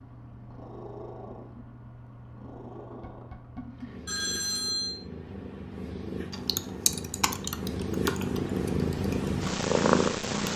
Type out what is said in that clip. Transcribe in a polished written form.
(no speech)